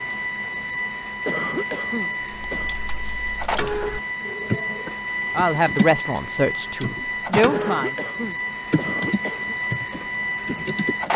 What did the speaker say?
I'll have the restaurant searched too. Don't mind.